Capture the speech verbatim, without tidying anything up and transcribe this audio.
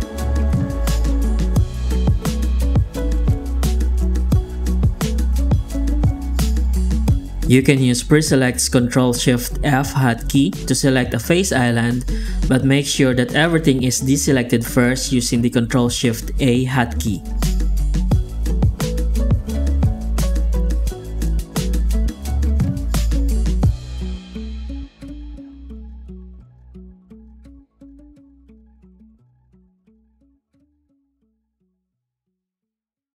You can use Preselect's control shift F hotkey to select a face island, but make sure that everything is deselected first using the control shift A hotkey.